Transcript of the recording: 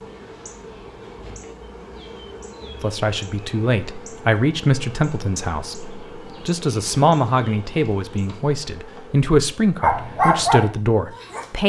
lest I should be too late, I reached Mr. Templeton's house, just as a small mahogany table was being hoisted into a spring cart which stood at the door.